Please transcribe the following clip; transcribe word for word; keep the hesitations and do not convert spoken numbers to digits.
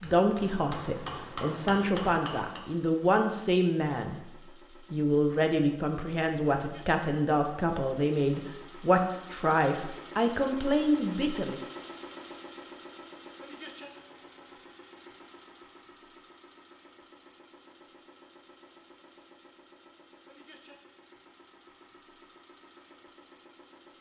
Don Quixote and Sancho Panza in the one same man, you will readily comprehend what a cat and dog couple they made, what strife! I complained bitterly.